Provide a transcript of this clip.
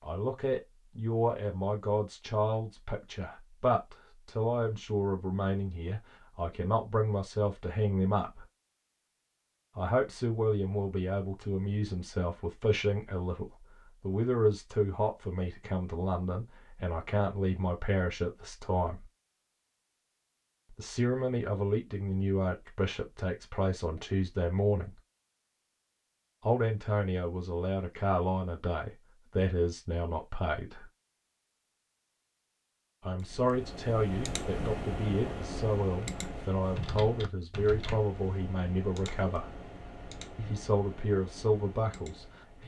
I look at your and my God's child's picture, but till I am sure of remaining here, I cannot bring myself to hang them up. I hope Sir William will be able to amuse himself with fishing a little. The weather is too hot for me to come to London, and I can't leave my parish at this time. The ceremony of electing the new Archbishop takes place on Tuesday morning. Old Antonio was allowed a carline a day. That is now not paid. I am sorry to tell you that Dr. Beard is so ill that I am told it is very probable he may never recover. He sold a pair of silver buckles.